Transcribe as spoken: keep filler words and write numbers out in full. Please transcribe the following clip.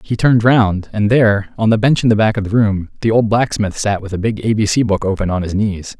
He turned round, and there, on the bench in the back of the room, the old blacksmith sat with a big A B C book open on his knees.